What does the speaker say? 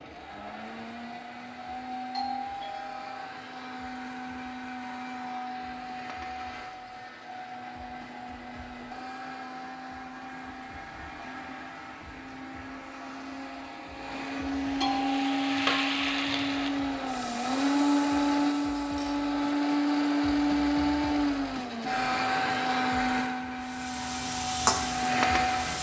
(no speech)